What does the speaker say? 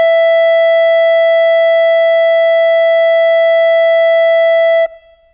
(no speech)